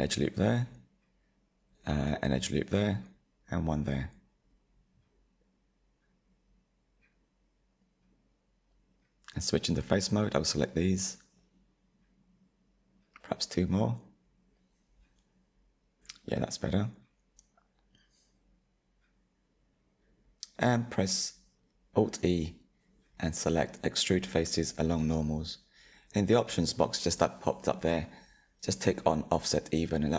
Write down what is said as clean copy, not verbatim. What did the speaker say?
edge loop there, an edge loop there, and one there. And switch into face mode, I'll select these, perhaps 2 more. Yeah, that's better. And press Alt-E and select Extrude Faces along normals. In the options box just that popped up there, just tick on Offset Even, and